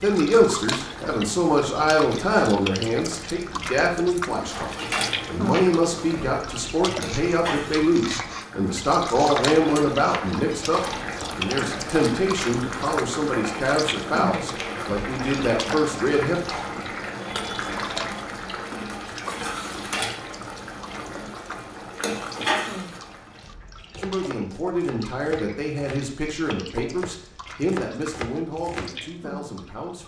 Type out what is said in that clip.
Then the youngsters, having so much idle time on their hands, take the Gaffney Flash Car. And money must be got to sport to pay up if they lose. And the stock all rambling about and mixed up. And there's a temptation to collar somebody's calves or fowls, like we did that first red heifer. Somebody imported entire that they had his picture in the papers. Him that Mr. Windhall was 2,000 pounds